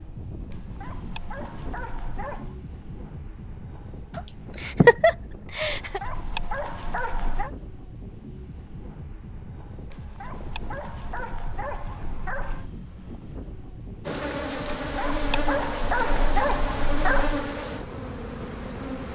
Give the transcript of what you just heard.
(no speech)